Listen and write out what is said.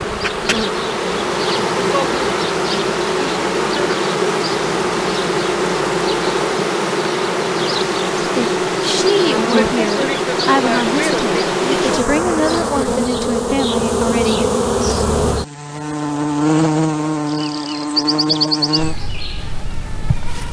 She were here, I would not hesitate. But to bring another orphan into a family already...